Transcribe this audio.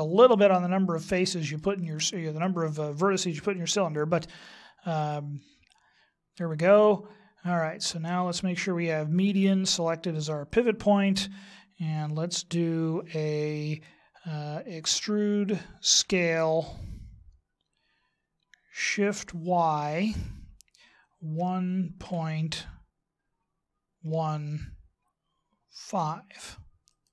a little bit on the number of faces you put in your, the number of vertices you put in your cylinder, but there we go. All right, so now let's make sure we have median selected as our pivot point, and let's do a extrude scale shift Y 1.15.